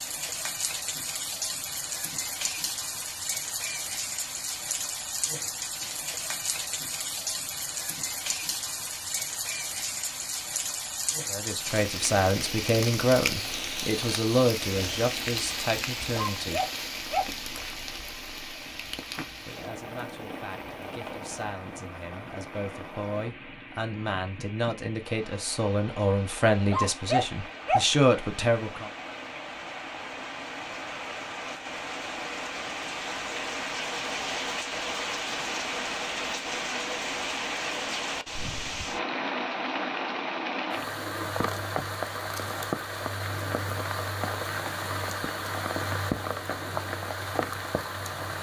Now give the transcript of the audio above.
This trait of silence became ingrown. It was a loyalty of Joffre's taciturnity. But as a matter of fact, the gift of silence in him, as both a boy and man, did not indicate a sullen or unfriendly disposition. The short but terrible